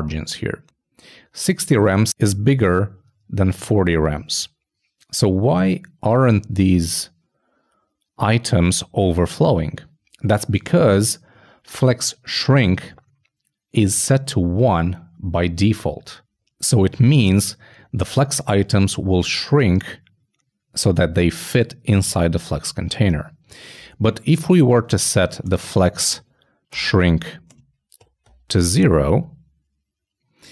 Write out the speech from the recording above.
margins here. 60 rems is bigger than 40 rems. So why aren't these items overflowing? That's because flex shrink is set to 1 by default. So it means the flex items will shrink so that they fit inside the flex container. But if we were to set the flex shrink to 0,